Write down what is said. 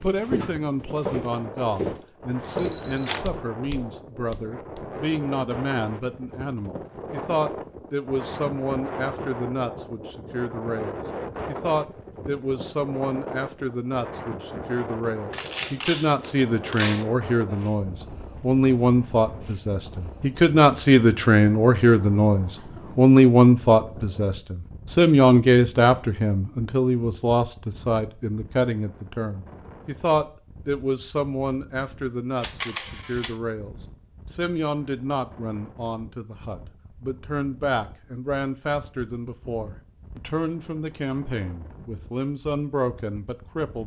Put everything unpleasant on God, and suffer means, brother, being not a man, but an animal. He thought it was some one after the nuts would secure the rails. He could not see the train or hear the noise. Only one thought possessed him. Semyon gazed after him until he was lost to sight in the cutting at the turn. He thought it was some one after the nuts would secure the rails. Semyon did not run on to the hut, but turned back and ran faster than before. Returned from the campaign with limbs unbroken but crippled